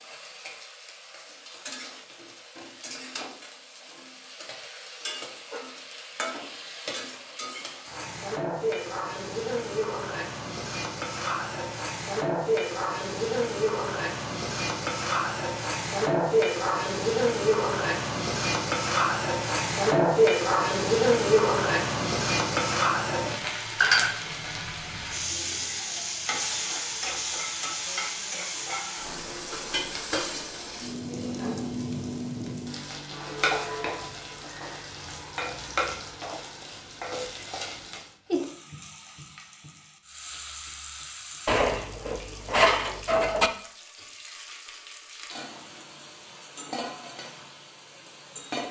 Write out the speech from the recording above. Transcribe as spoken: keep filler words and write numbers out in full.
(no speech)